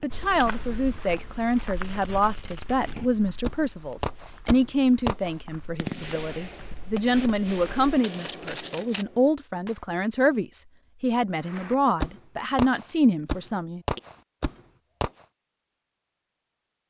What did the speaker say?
The child for whose sake Clarence Hervey had lost his bet was Mr. Percival's, and he came to thank him for his civility. The gentleman who accompanied Mr. Percival was an old friend of Clarence Hervey's. He had met him abroad, but had not seen him for some years.